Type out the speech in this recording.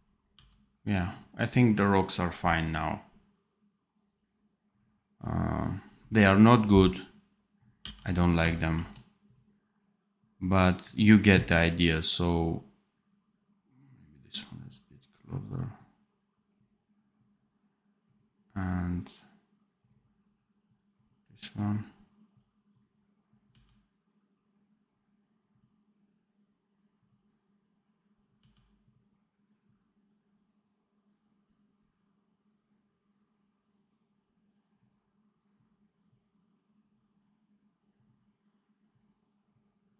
Yeah, I think the rocks are fine now. They are not good. I don't like them. But you get the idea, so maybe this one is a bit closer. And this one.